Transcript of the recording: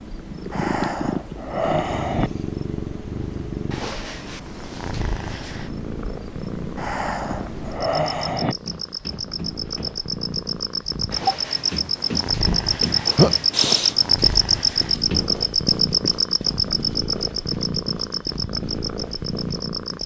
(no speech)